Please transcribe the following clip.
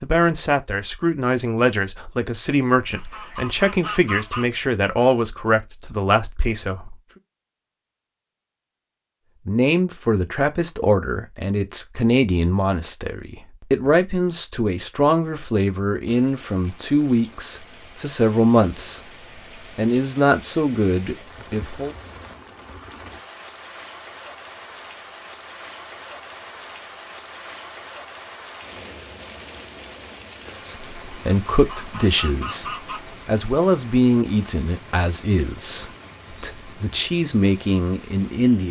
The Baron sat there, scrutinizing ledgers like a city merchant, and checking figures to make sure that all was correct to the last peso. Named for the Trappist order and its Canadian monastery, it ripens to a stronger flavor in from 2 weeks to several months, and is not so good if whole. And cooked dishes, as well as being eaten as is. The cheese making in India